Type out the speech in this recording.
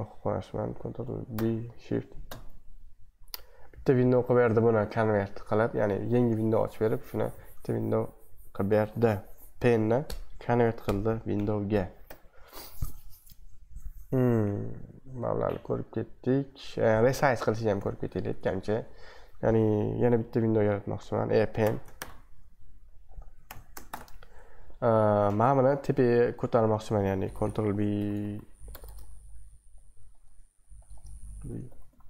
qo'yishman, Ctrl D Shift. Bitta window qilib berdi, buni convert qilib, ya'ni yangi window ochib berib, shuni bitta window qilib berdi. Penni convert qildi windowga. Mavlarni ko'rib ketdik. Resize qilishni ham ko'rib ketaylik aytgancha. Ya'ni yana bitta window yaratmoqchiman. Pen. Mana buni tepaga ko'tarmoqchiman, ya'ni Ctrl B